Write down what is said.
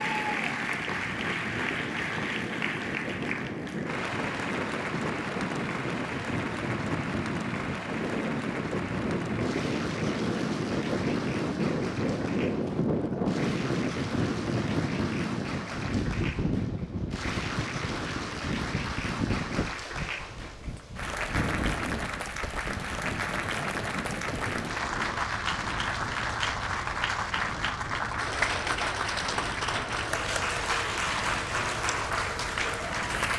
(no speech)